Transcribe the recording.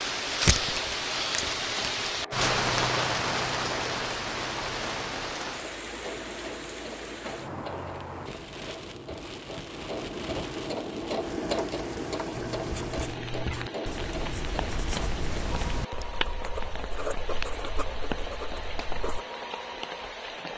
(no speech)